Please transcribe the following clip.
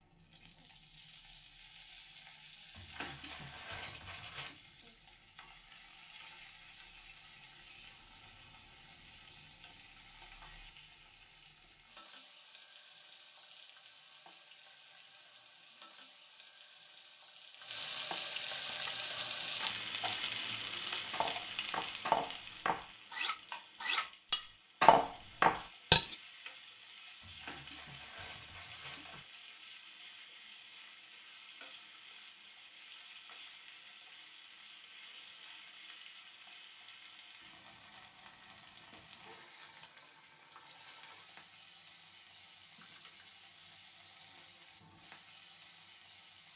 (no speech)